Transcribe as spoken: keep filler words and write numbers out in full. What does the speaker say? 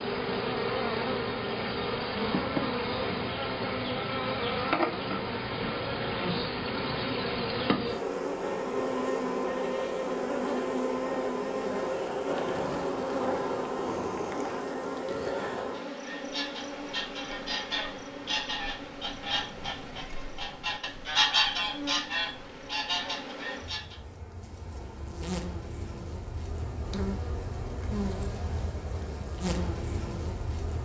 (no speech)